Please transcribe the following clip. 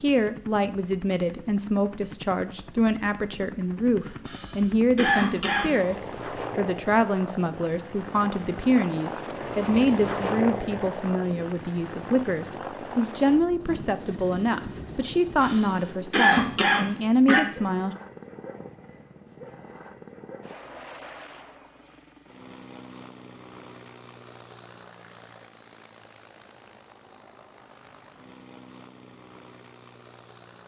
Here light was admitted and smoke discharged through an aperture in the roof, and here the scent of spirits (for the traveling smugglers who haunted the Pyrenees had made this rude people familiar with the use of liquors) was generally perceptible enough; but she thought not of herself, and the animated smile